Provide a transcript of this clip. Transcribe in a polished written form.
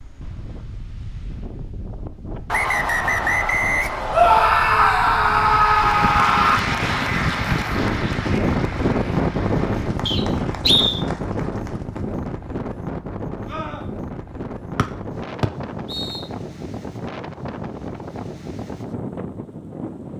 (no speech)